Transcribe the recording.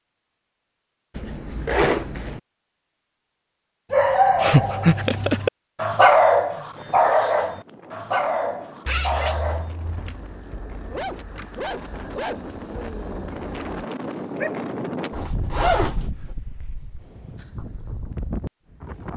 (no speech)